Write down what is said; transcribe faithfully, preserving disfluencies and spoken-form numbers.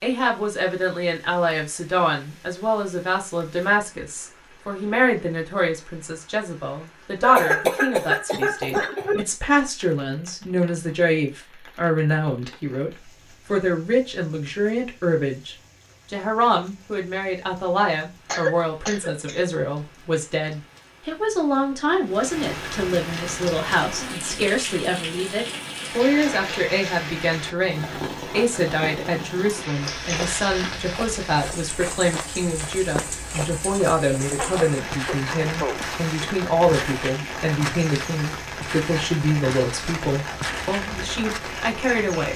Ahab was evidently an ally of Sidon, as well as a vassal of Damascus, for he married the notorious Princess Jezebel, the daughter of the king of that city-state. Its pasture lands, known as the Jaiv, are renowned, he wrote, for their rich and luxuriant herbage. Jehoram, who had married Athaliah, a royal princess of Israel, was dead. It was a long time, wasn't it, to live in this little house and scarcely ever leave it? Four years after Ahab began to reign, Asa died at Jerusalem, and his son Jehoshaphat was proclaimed king of Judah. And Jehoiada made a covenant between him and between all the people, and between the king, that they should be the Lord's people. Oh, the sheep I carried away.